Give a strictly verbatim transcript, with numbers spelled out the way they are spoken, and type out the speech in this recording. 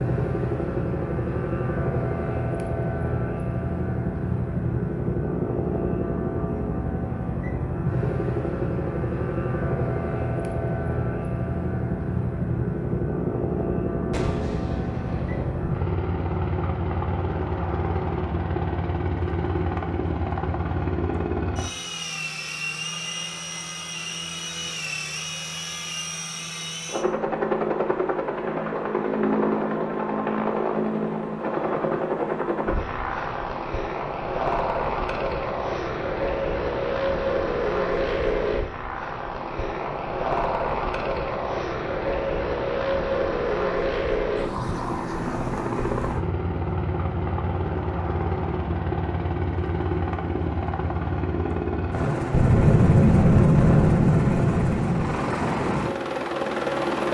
(no speech)